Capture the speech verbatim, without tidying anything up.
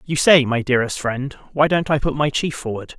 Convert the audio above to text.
You say, my dearest friend, why don't I put my chief forward?